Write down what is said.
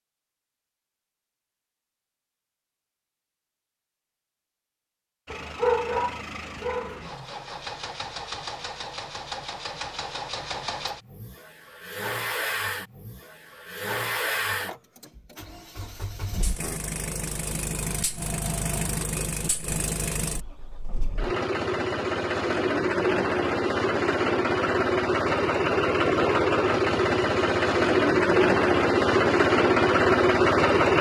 (no speech)